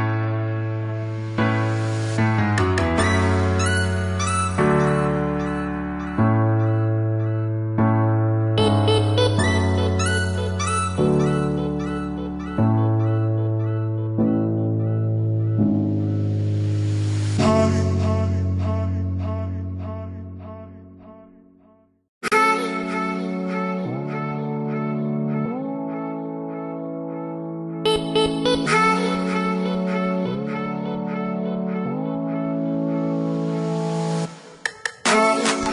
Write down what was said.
(no speech)